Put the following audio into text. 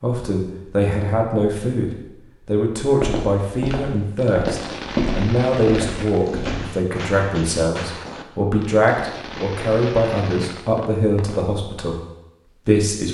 Often they had had no food. They were tortured by fever and thirst, and now they must walk if they could drag themselves, or be dragged or carried by others up the hill to the hospital. This is